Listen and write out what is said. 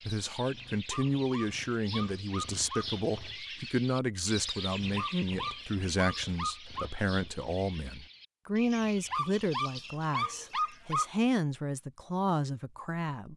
with his heart continually assuring him that he was despicable. He could not exist without making it, through his actions, apparent to all men. Green Eyes glittered like glass. His hands were as the claws of a crab.